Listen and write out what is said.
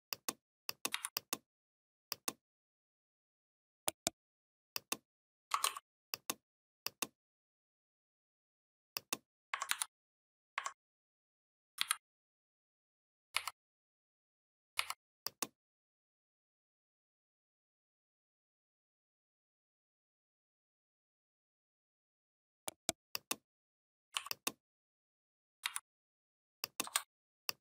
(no speech)